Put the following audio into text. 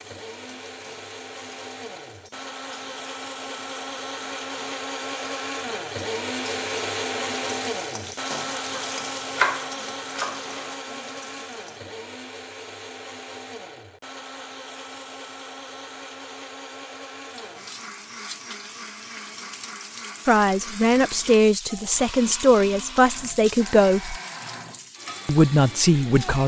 Fries ran upstairs to the second story as fast as they could go. Would not see would cause